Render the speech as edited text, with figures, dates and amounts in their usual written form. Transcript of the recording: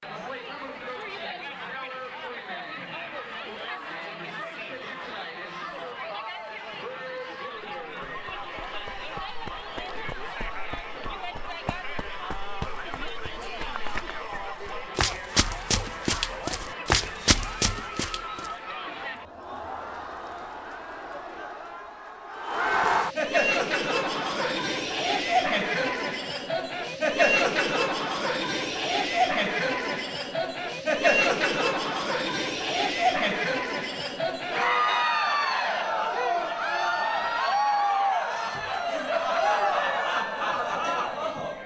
Plate number 13, Taylor Freeman.